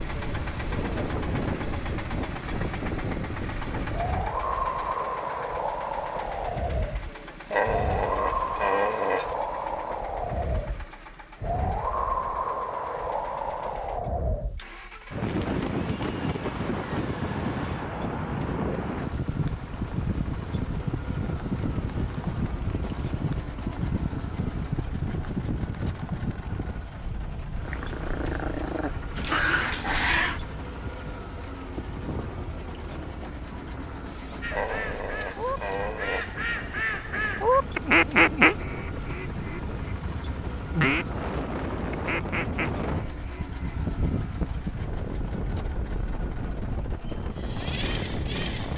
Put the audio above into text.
(no speech)